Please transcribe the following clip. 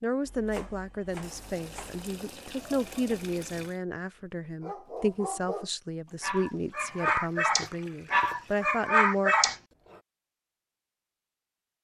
Nor was the night blacker than his face, and he took no heed of me as I ran after him, thinking selfishly of the sweetmeats he had promised to bring me. But I thought no more